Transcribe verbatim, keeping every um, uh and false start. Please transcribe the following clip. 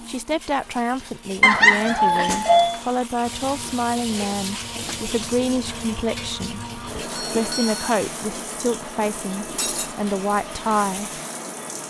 She stepped out triumphantly into the anteroom, followed by a tall smiling man with a greenish complexion, dressed in a coat with silk facings and a white tie.